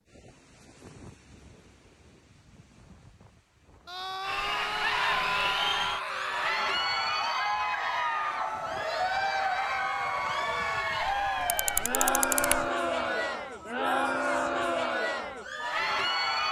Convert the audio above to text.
(no speech)